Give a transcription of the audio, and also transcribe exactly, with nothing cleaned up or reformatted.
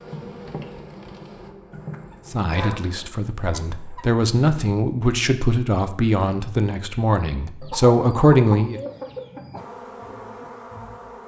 Side, at least for the present, there was nothing which should put it off beyond the next morning, so accordingly